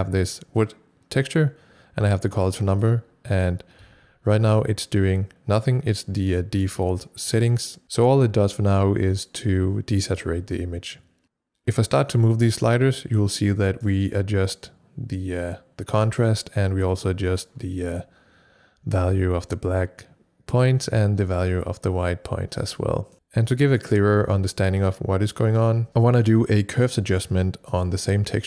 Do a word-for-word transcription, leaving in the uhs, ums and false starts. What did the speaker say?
have this wood texture and I have the call to number, and right now it's doing nothing. It's the uh, default settings. So all it does for now is to desaturate the image. If I start to move these sliders, you will see that we adjust the uh, the contrast, and we also adjust the uh, value of the black points and the value of the white points as well. And to give a clearer understanding of what is going on, I want to do a curves adjustment on the same texture